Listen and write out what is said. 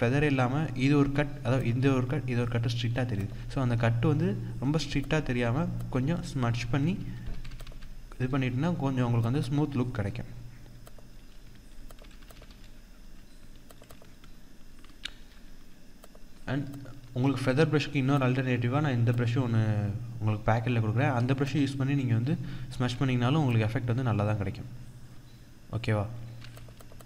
Feather இல்லாமல் இது ஒரு கட், அதாவது இது ஒரு கட்டு ஸ்ட்ரிக்டாக தெரியுது. ஸோ அந்த கட்டு வந்து ரொம்ப ஸ்ட்ரிக்டாக தெரியாமல் கொஞ்சம் ஸ்மட்ச் பண்ணி இது பண்ணிட்டுனா கொஞ்சம் உங்களுக்கு வந்து ஸ்மூத் லுக் கிடைக்கும். அண்ட் உங்களுக்கு ஃபெதர் ப்ரஷ்க்கு இன்னொரு ஆல்டர்னேட்டிவாக நான் இந்த ப்ரஷ்ஷும் ஒன்று உங்களுக்கு பேக்கெட்டில் கொடுக்குறேன். அந்த ப்ரஷ்ஷை யூஸ் பண்ணி நீங்கள் வந்து ஸ்மஷ் பண்ணிங்கனாலும் உங்களுக்கு எஃபெக்ட் வந்து நல்லா தான் கிடைக்கும். ஓகேவா?